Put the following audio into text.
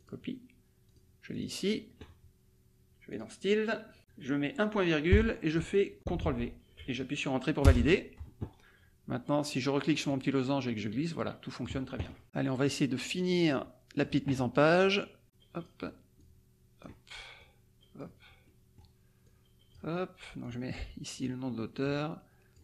copie, je lis ici, je vais dans style, je mets un point virgule et je fais CTRL-V. Et j'appuie sur Entrée pour valider. Maintenant, si je reclique sur mon petit losange et que je glisse, voilà, tout fonctionne très bien. Allez, on va essayer de finir la petite mise en page. Hop, hop, hop, hop. Donc je mets ici le nom de l'auteur.